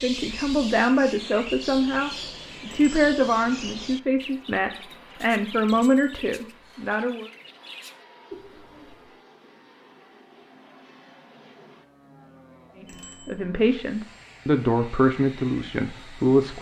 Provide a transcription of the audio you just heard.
Then she tumbled down by the sofa somehow. The two pairs of arms and the two faces met, and for a moment or two, not a word. Of impatience. The door pushed me to Lucian, who was